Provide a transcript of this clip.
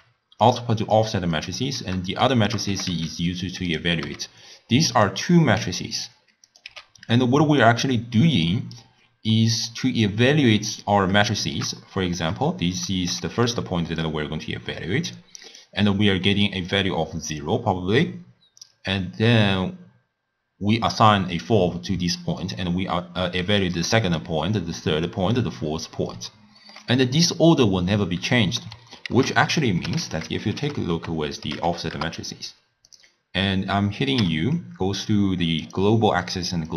output to offset matrices, and the other matrices is used to evaluate. These are two matrices. And what we're actually doing is to evaluate our matrices. For example, this is the first point that we're going to evaluate. And we are getting a value of 0 probably. And then we assign a 4 to this point, and we evaluate the second point, the third point, the fourth point. And this order will never be changed, which actually means that if you take a look with the offset matrices, and I'm hitting U, goes to the global axis and